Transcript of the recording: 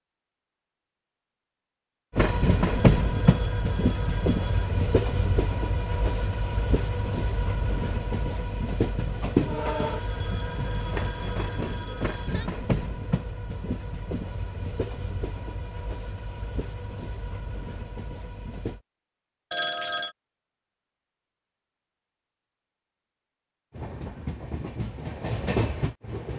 (no speech)